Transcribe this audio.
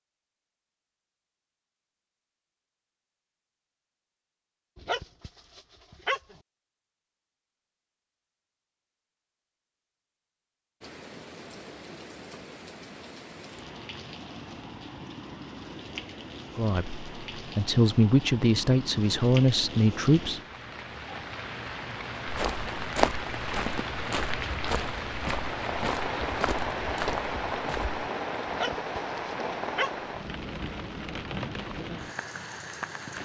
Scribe, and tells me which of the estates of His Highness need troops.